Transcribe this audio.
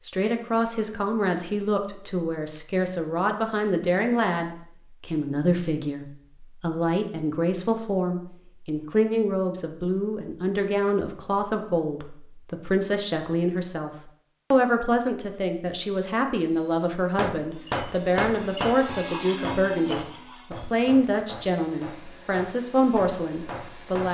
Straight across his comrades he looked, to where, scarce a rod behind the daring lad, came another figure, a light and graceful form, in clinging robes of blue and undergown of cloth of gold, the Princess Jacqueline herself. However pleasant to think that she was happy in the love of her husband, the Baron of the Forests of the Duke of Burgundy, a plain Dutch gentleman, Francis von Borselen, the